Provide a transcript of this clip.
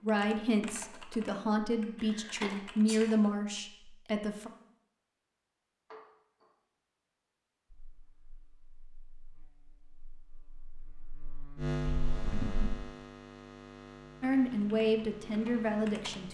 Ride hints to the haunted beech tree near the marsh at the front. And waved a tender valediction